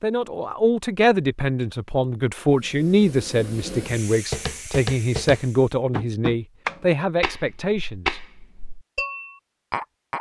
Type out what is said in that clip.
They're not altogether dependent upon good fortune neither, said Mr. Kenwigs, taking his second daughter on his knee. They have expectations.